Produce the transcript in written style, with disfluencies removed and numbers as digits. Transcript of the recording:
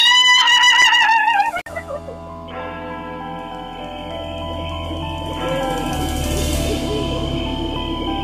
(no speech)